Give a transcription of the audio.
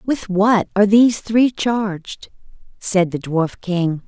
"With what are these 3 charged?" said the Dwarf King.